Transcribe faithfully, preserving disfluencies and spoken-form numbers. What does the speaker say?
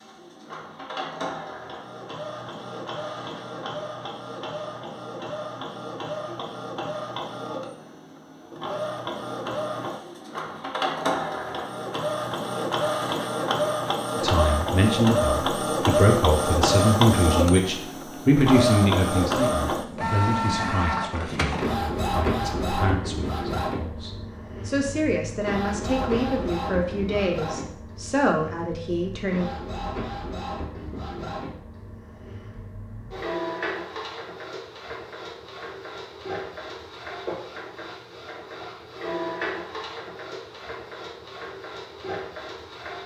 Mentioned above, he broke off with a sudden conclusion which, reproducing the opening statement, led me to be surprised where it came from the apparent sweetness of course. So serious that I must take leave of you for a few days. So, added he, turning...